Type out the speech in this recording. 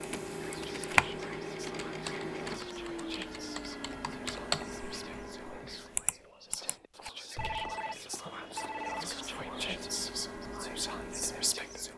Respect